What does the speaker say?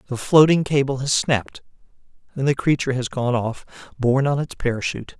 The floating cable has snapped, and the creature has gone off, borne on its parachute,